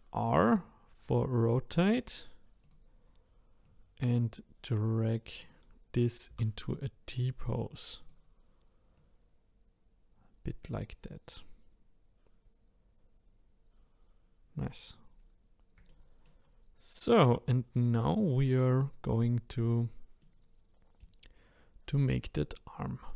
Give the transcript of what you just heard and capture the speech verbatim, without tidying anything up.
R for rotate and drag this into a T-pose. A bit like that. Nice. So, and now we are going to to make that arm.